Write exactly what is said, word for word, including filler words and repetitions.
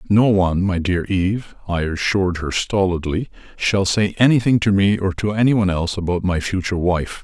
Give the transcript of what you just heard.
No one, my dear Eve, I assured her stolidly, shall say anything to me or to anyone else about my future wife.